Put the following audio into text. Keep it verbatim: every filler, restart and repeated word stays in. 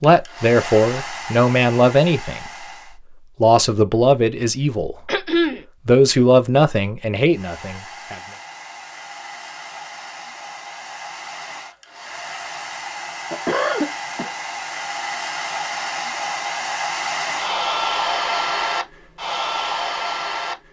Let, therefore, no man love anything. Loss of the beloved is evil. Those who love nothing and hate nothing have no.